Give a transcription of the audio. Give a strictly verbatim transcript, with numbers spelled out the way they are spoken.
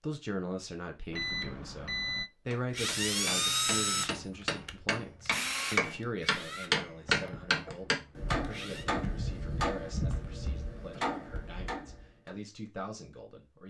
Those journalists are not paid for doing so. They write this merely out of the spirit of disinterested compliance. Being furious when I handed only seven hundred gold, after she had planned to receive from Paris as the proceeds of the pledge of her diamonds, at least two thousand golden, or